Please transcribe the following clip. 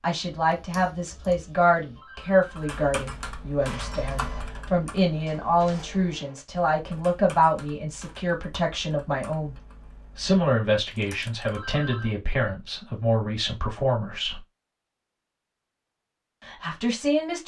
I should like to have this place guarded, carefully guarded, you understand, from any and all intrusions till I can look about me and secure protection of my own. Similar investigations have attended the appearance of more recent performers. After seeing Mr.